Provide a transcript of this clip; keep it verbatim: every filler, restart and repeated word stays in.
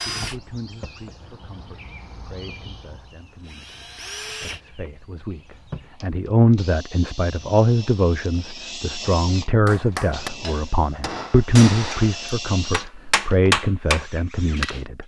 The opportunity of priests for comfort prayed, confessed, and communicated. But his faith was weak, and he owned that, in spite of all his devotions, the strong terrors of death were upon him. He returned his priests for comfort, prayed, confessed, and communicated.